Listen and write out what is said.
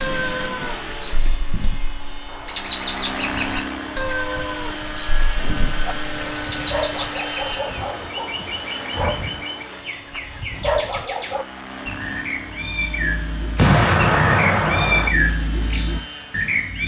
(no speech)